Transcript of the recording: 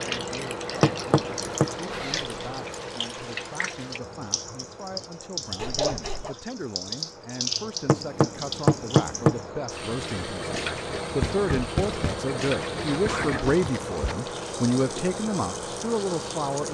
Until brown again. The tenderloin and first and second cuts off the rack are the best roasting pieces. The third and fourth cuts are good. You wish for gravy for them. When you have taken them out, stir a little flour